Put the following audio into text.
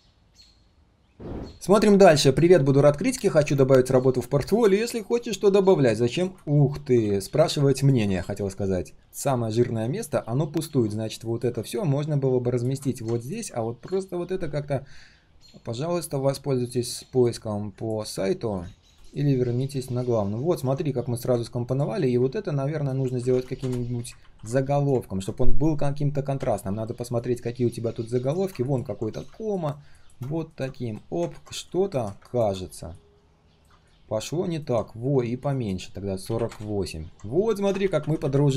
Смотрим дальше. Привет, буду рад критике, хочу добавить работу в портфолио. Если хочешь, то добавляй. Зачем? Ух ты, спрашивать мнение, хотел сказать. Самое жирное место, оно пустует. Значит, вот это все можно было бы разместить вот здесь, а вот просто вот это как-то... Пожалуйста, воспользуйтесь поиском по сайту или вернитесь на главную. Вот, смотри, как мы сразу скомпоновали. И вот это, наверное, нужно сделать каким-нибудь заголовком, чтобы он был каким-то контрастным. Надо посмотреть, какие у тебя тут заголовки. Вон какой-то кома. Вот таким. Оп, что-то кажется. Пошло не так. Во, и поменьше тогда 48. Вот, смотри, как мы подружились.